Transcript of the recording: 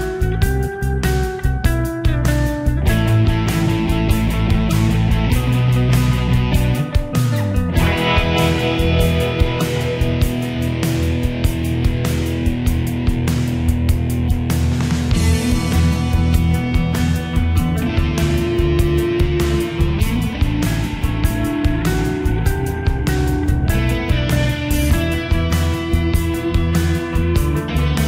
(no speech)